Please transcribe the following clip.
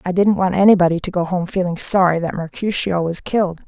I didn't want anybody to go home feeling sorry that Mercutio was killed.